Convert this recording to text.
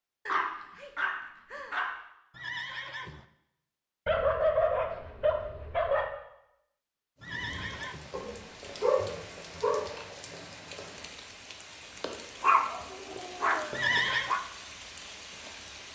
(no speech)